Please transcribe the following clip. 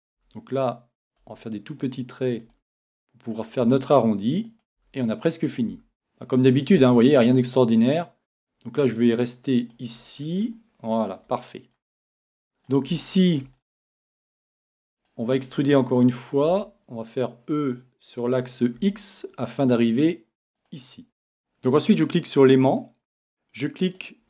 Donc là, on va faire des tout petits traits pour pouvoir faire notre arrondi. Et on a presque fini. Comme d'habitude, vous voyez, il n'y a rien d'extraordinaire. Donc là, je vais rester ici. Voilà, parfait. Donc ici, on va extruder encore une fois. On va faire E sur l'axe X afin d'arriver ici. Donc ensuite, je clique sur l'aimant. Je clique